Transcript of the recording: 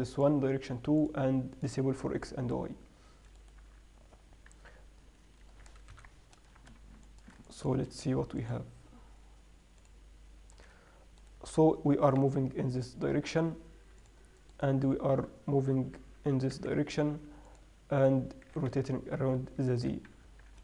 this 1 direction 2 and disable for X and Y. So let's see what we have. So we are moving in this direction, and we are moving in this direction and rotating around the Z.